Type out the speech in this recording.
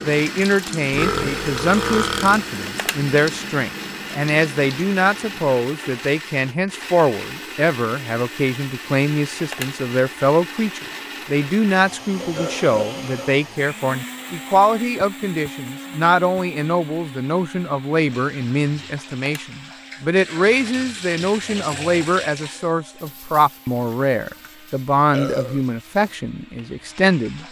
They entertain a presumptuous confidence in their strength, and as they do not suppose that they can henceforward ever have occasion to claim the assistance of their fellow creatures, they do not scruple to show that they care for equality of conditions. Not only ennobles the notion of labor in men's estimation, but it raises the notion of labor as a source of profit more rare. The bond of human affection is extended